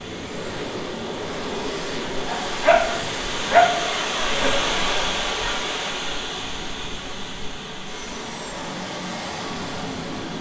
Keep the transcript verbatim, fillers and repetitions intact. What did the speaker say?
(no speech)